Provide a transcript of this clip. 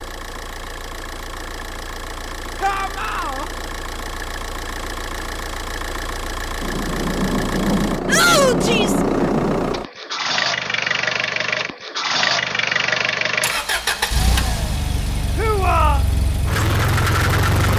Come on! Oh, jeez!